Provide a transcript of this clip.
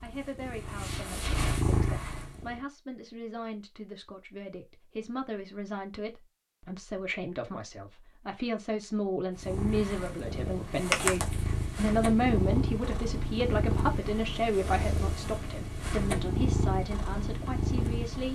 I have a very powerful message. My husband is resigned to the Scotch verdict. His mother is resigned to it. I'm so ashamed of myself. I feel so small and so miserable at having offended you. In another moment he would have disappeared like a puppet in a show if I had not stopped him. The man on his side had answered quite seriously.